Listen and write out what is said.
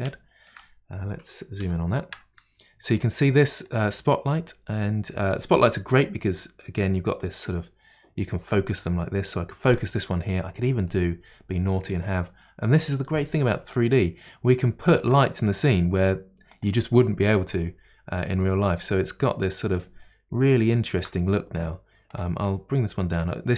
Let's zoom in on that. So you can see this spotlight, and spotlights are great because, again, you've got this sort of, you can focus them like this. So I could focus this one here. I could even be naughty and have, and this is the great thing about 3D, we can put lights in the scene where you just wouldn't be able to in real life. So it's got this sort of really interesting look now. I'll bring this one down.